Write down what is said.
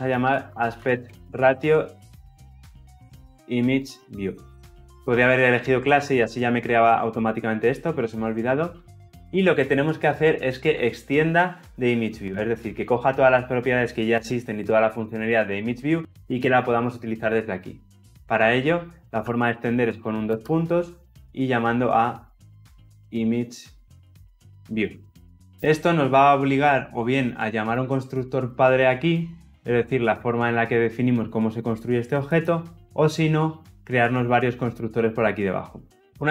a llamar Aspect Ratio Image View. Podría haber elegido clase y así ya me creaba automáticamente esto, pero se me ha olvidado. Y lo que tenemos que hacer es que extienda de ImageView, es decir, que coja todas las propiedades que ya existen y toda la funcionalidad de ImageView y que la podamos utilizar desde aquí. Para ello, la forma de extender es con un 2 puntos y llamando a ImageView. Esto nos va a obligar o bien a llamar a un constructor padre aquí, es decir, la forma en la que definimos cómo se construye este objeto, o si no, crearnos varios constructores por aquí debajo.